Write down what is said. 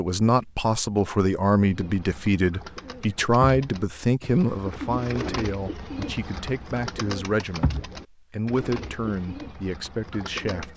it was not possible for the army to be defeated, he tried to bethink him of a fine tale which he could take back to his regiment, and with it turn the expected shafts